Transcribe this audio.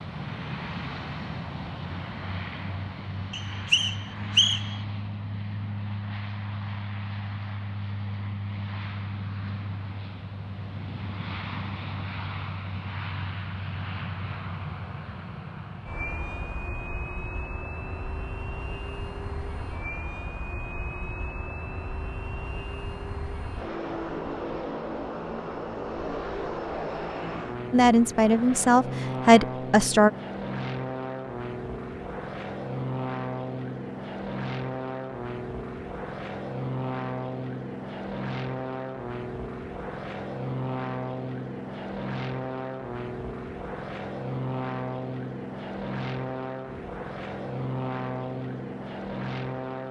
That in spite of himself had a stark